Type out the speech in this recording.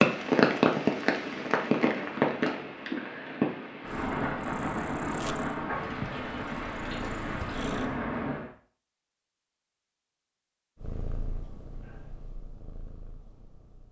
(no speech)